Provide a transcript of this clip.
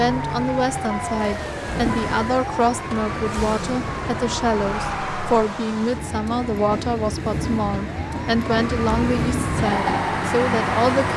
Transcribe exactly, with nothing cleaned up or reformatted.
went on the western side, and the other crossed Mirkwood Water at the shallows, for being midsummer the water was but small, and went along the east side, so that all the